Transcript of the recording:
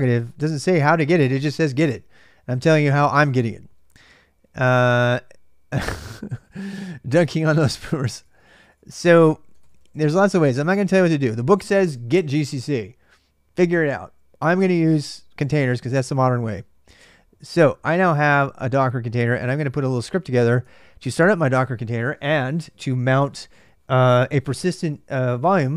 It doesn't say how to get it. It just says get it. I'm telling you how I'm getting it. Dunking on those Spurs. So there's lots of ways. I'm not going to tell you what to do. The book says get GCC. Figure it out. I'm going to use containers because that's the modern way. So I now have a Docker container, and I'm going to put a little script together to start up my Docker container and to mount a persistent volume